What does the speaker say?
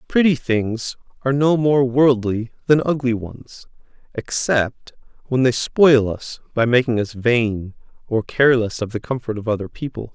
Pretty things are no more worldly than ugly ones, except when they spoil us by making us vain or careless of the comfort of other people.